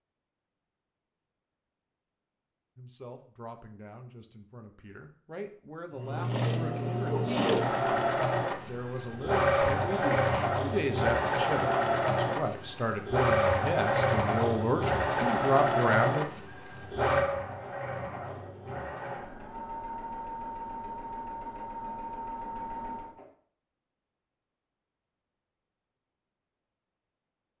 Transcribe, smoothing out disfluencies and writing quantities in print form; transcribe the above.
himself dropping down just in front of Peter, right where the lap of there was a little days after Chip started building a nest in the old orchard. He dropped around it.